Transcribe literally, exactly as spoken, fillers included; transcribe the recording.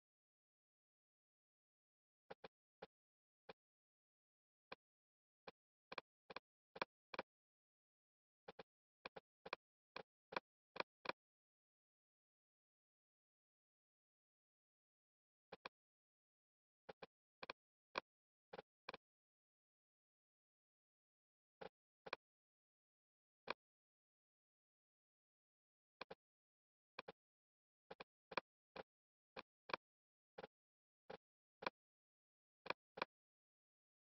(no speech)